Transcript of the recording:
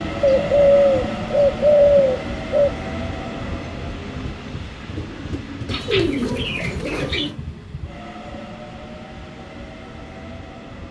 (no speech)